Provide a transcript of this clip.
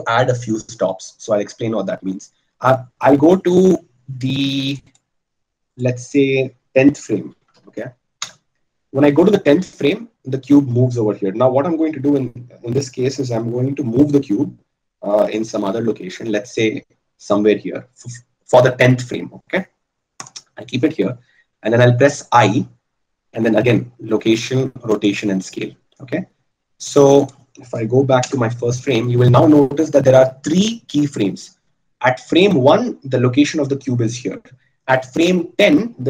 add a few stops. So I'll explain what that means. I'll go to the, let's say, 10th frame. Okay. When I go to the 10th frame, the cube moves over here. Now, what I'm going to do in this case is I'm going to move the cube in some other location. Let's say somewhere here for the 10th frame. Okay. I keep it here, and then I'll press I, and then again, location, rotation, and scale. Okay. So if I go back to my first frame, you will now notice that there are 3 keyframes. At frame 1, the location of the cube is here. At frame 10, the